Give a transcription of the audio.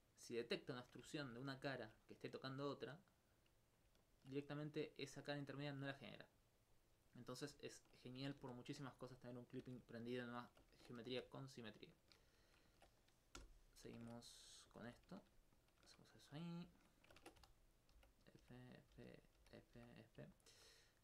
Si detecta una obstrucción de una cara que esté tocando otra, directamente esa cara intermedia no la genera. Entonces es genial por muchísimas cosas tener un clipping prendido en una geometría con simetría. Seguimos con esto. Hacemos eso ahí. F.